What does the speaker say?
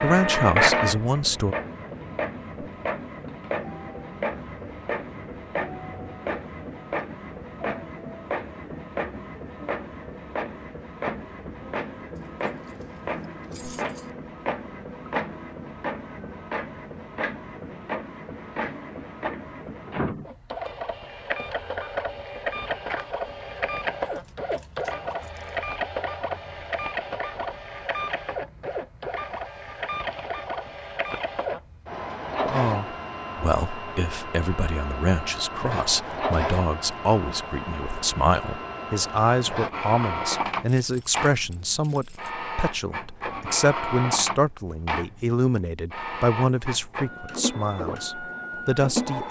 The ranch house is a one-story Well, if everybody on the ranch is cross, my dogs always greet me with a smile. His eyes were ominous, and his expression somewhat petulant, except when startlingly illuminated by one of his frequent smiles. The dusty